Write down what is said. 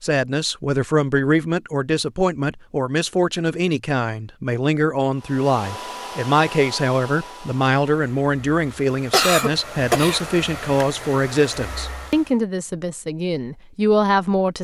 Sadness, whether from bereavement or disappointment or misfortune of any kind, may linger on through life. In my case, however, the milder and more enduring feeling of sadness had no sufficient cause for existence. Think into this abyss again. You will have more to